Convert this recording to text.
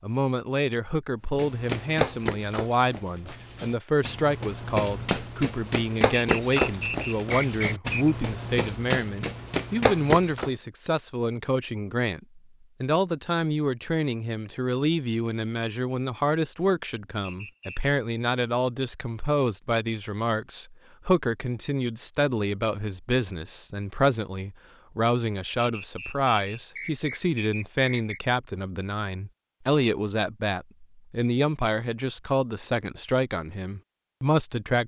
A moment later, Hooker pulled him handsomely on a wide one, and the first strike was called, Cooper being again awakened to a wondering, whooping state of merriment. "You've been wonderfully successful in coaching Grant, and all the time you were training him to relieve you in a measure when the hardest work should come." Apparently not at all discomposed by these remarks, Hooker continued steadily about his business, and presently, rousing a shout of surprise, he succeeded in fanning the captain of the nine. Eliot was at bat, and the umpire had just called the second strike on him. "Must attract